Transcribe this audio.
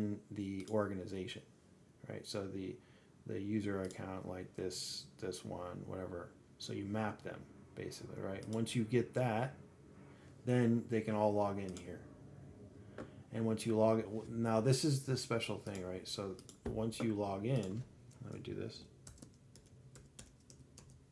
the organization, right? So the user account, like this one, whatever. So you map them basically, right? Once you get that, then they can all log in here. And once you log it, now this is the special thing, right? So once you log in, let me do this.